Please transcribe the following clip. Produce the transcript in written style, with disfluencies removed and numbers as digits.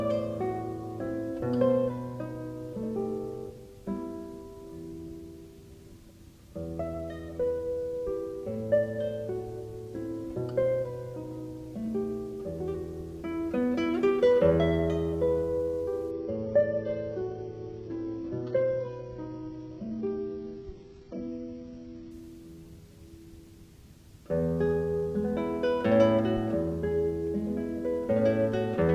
(no speech)